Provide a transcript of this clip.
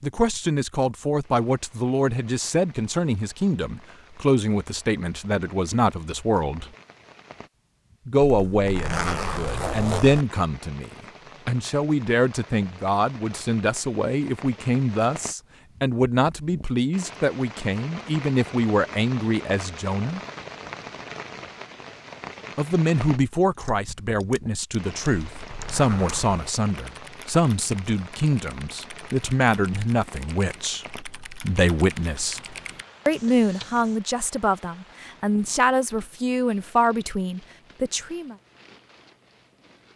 The question is called forth by what the Lord had just said concerning his kingdom, closing with the statement that it was not of this world. Go away and eat good, and then come to me. And shall we dare to think God would send us away if we came thus, and would not be pleased that we came, even if we were angry as Jonah? Of the men who before Christ bear witness to the truth, some were sawn asunder, some subdued kingdoms, it mattered nothing which. They witnessed. The great moon hung just above them, and shadows were few and far between. The tree